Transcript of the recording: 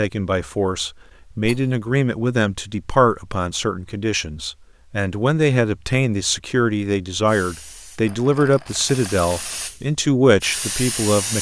taken by force, made an agreement with them to depart upon certain conditions. And when they had obtained the security they desired, they delivered up the citadel, into which the people of